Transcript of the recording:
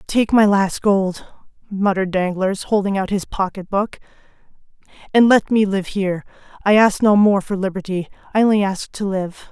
"Take my last gold," muttered Danglars, holding out his pocketbook, "and let me live here. I ask no more for liberty. I only ask to live."